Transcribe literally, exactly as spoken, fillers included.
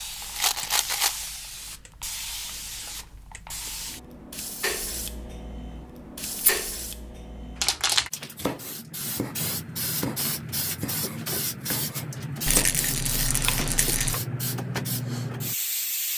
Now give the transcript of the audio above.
(no speech)